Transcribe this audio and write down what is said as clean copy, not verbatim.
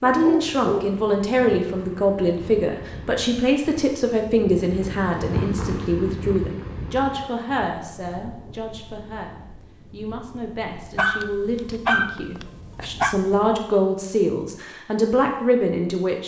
Madeline shrunk involuntarily from the goblin figure, but she placed the tips of her fingers in his hand and instantly withdrew them. "Judge for her, sir, judge for her. You must know best, and she will live to thank you." Some large gold seals, and a black ribbon into which